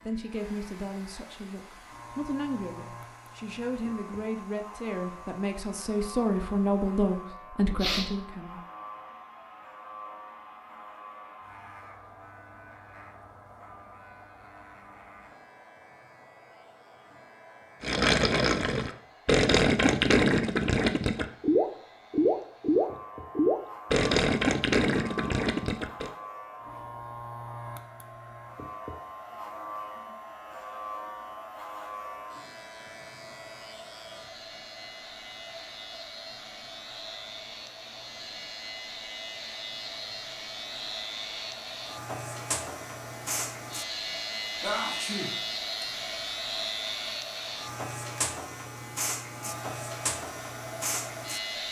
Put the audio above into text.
Then she gave Mr. Darling such a look, not an angry look. She showed him the great red tear that makes us so sorry for noble dogs, and crept into the kennel.